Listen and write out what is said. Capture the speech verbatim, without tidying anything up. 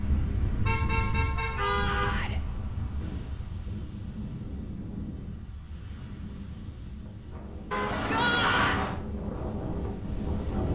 God. God!